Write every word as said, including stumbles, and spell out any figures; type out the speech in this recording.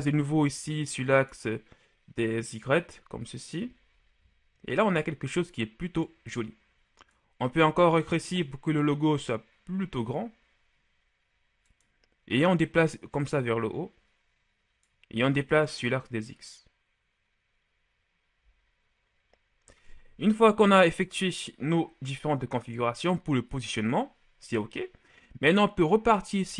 de nouveau ici sur l'axe des Y, comme ceci. Et là, on a quelque chose qui est plutôt joli. On peut encore rétrécir pour que le logo soit plutôt grand. Et on déplace comme ça vers le haut. Et on déplace sur l'axe des X. Une fois qu'on a effectué nos différentes configurations pour le positionnement, c'est OK. Maintenant, on peut repartir ici